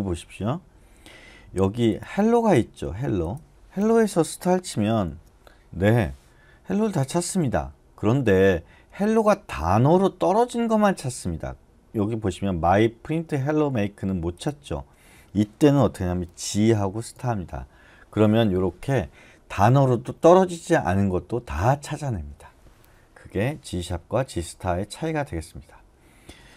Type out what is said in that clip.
보십시오. 여기 헬로가 있죠. 헬로에서 스타를 치면 네, 헬로를 다 찾습니다. 그런데 헬로가 단어로 떨어진 것만 찾습니다. 여기 보시면 my print hello make는 못 찾죠. 이때는 어떻게 하냐면 G하고 스타입니다. 그러면 이렇게 단어로도 떨어지지 않은 것도 다 찾아냅니다. 그게 G샵과 G스타의 차이가 되겠습니다.